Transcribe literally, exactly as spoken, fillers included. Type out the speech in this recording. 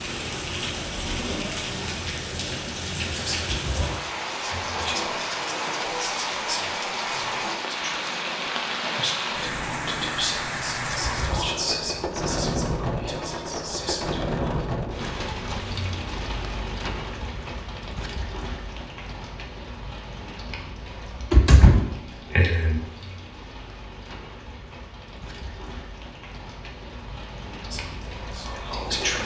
(no speech)